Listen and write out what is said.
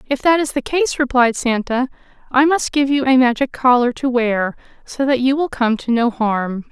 "If that is the case," replied Santa, "I must give you a magic collar to wear, so that you will come to no harm."